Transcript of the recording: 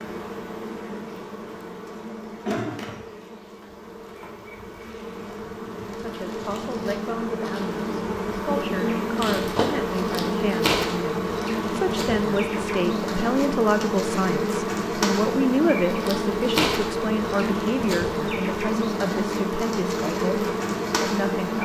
Such as fossil leg bones of animals, sculptures carved eminently by the hand. Such then was the state of paleontological science, and what we knew of it was sufficient to explain our behavior in the presence of this stupendous cycle, and nothing else.